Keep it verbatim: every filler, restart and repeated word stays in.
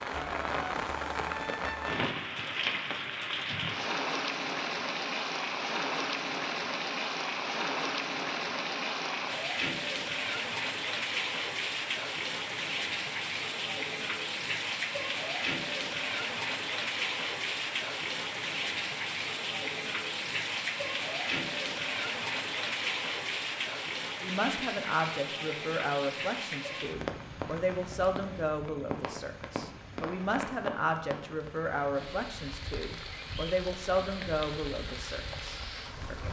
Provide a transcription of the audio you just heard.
We must have an object to refer our reflections to, or they will seldom go below the surface. But we must have an object to refer our reflections to, or they will seldom go below the surface.